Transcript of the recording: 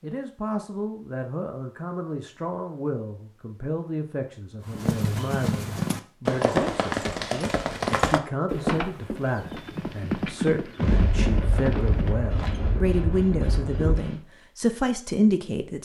It is possible that her uncommonly strong will compelled the affections of her male admirer, but it is also possible that she condescended to flatter, and it is certain that she fed them well. Rated windows of the building sufficed to indicate that